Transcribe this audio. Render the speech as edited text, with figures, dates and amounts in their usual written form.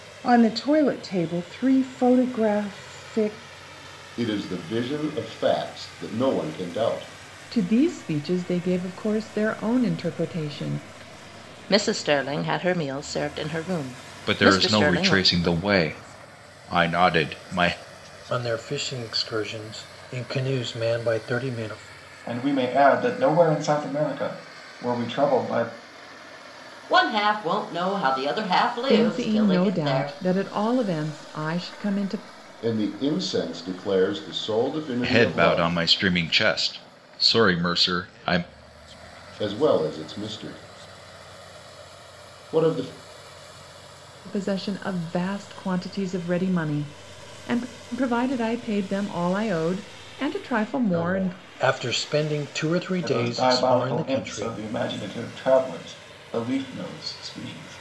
On the toilet table, 3 photographic... It is the vision of facts that no one can doubt. To these speeches they gave, of course, their own interpretation. Mrs. Sterling had her meals served in her room. But there is no retracing the way. I nodded. On their fishing excursions, in canoes manned by 30 men. And we may add that nowhere in South America were we troubled by... One half won't know how the other half lives till they get there. That at all events I should come into... And the incense declares the sole divinity head bowed on my streaming chest. Sorry, Mercer, I'm... As well as its mystery. What of the... possession of vast quantities of ready money, and provided I paid them all I owed, and a trifle more, and... After spending 2 or 3 days exploring the country... of the imaginative travelers, the leaf nose species.